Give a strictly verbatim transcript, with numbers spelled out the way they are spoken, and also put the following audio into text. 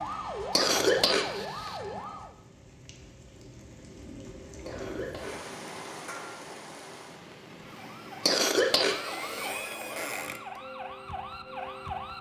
(no speech)